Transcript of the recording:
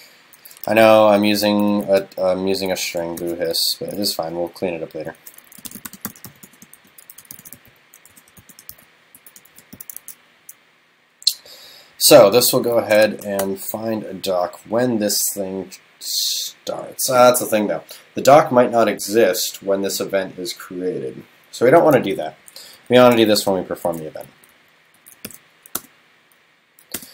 I know I'm using a string boohiss, but it's fine. We'll clean it up later. So this will go ahead and find a doc when this thing starts. That's the thing though. The doc might not exist when this event is created. So we don't want to do that. We want to do this when we perform the event.